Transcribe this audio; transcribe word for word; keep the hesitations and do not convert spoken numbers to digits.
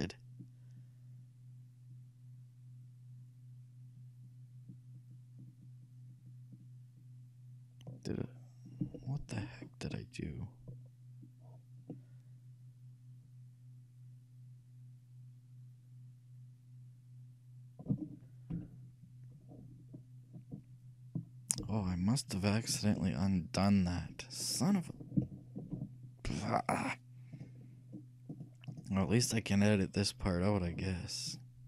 Did it? What the heck did I do? Oh, I must have accidentally undone that. Son of a... Ah. Well, at least I can edit this part out, I guess.